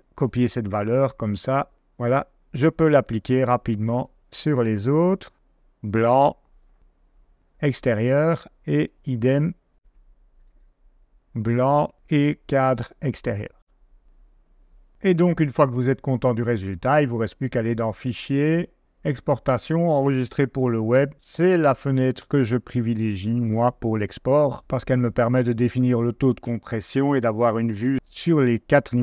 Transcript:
copier cette valeur comme ça. Voilà, je peux l'appliquer rapidement sur les autres. Blanc, extérieur et idem, blanc et cadre extérieur. Et donc, une fois que vous êtes content du résultat, il ne vous reste plus qu'à aller dans Fichier, Exportation, enregistrer pour le web. C'est la fenêtre que je privilégie, moi, pour l'export, parce qu'elle me permet de définir le taux de compression et d'avoir une vue sur les 4